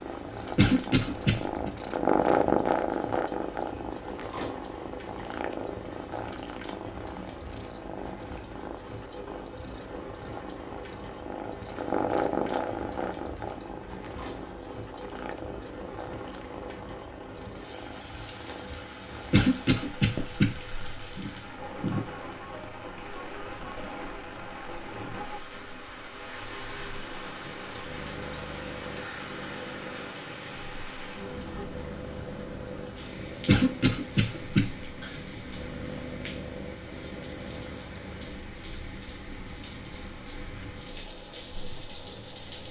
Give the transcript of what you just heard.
(no speech)